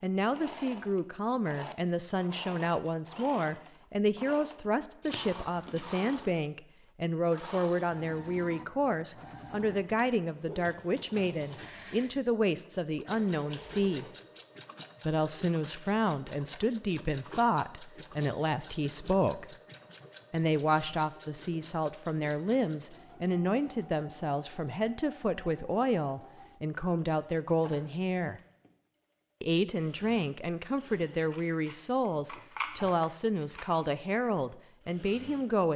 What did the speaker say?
And now the sea grew calmer, and the sun shone out once more, and the heroes thrust the ship off the sandbank and rowed forward on their weary course, under the guiding of the Dark Witch Maiden, into the wastes of the unknown sea. But Alcinous frowned and stood deep in thought, and at last he spoke. And they washed off the sea salt from their limbs, and anointed themselves from head to foot with oil, and combed out their golden hair. They ate and drank and comforted their weary souls, till Alcinous called a herald and bade him go